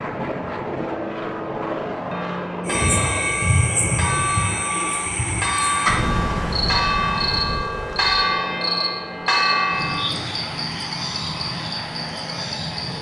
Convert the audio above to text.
(no speech)